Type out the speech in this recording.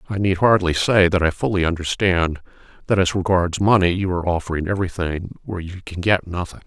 I need hardly say that I fully understand that as regards money, you are offering everything where you can get nothing.